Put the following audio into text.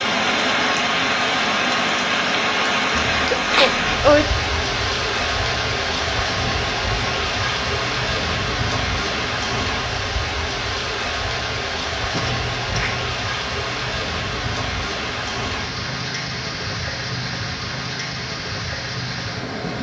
Oh,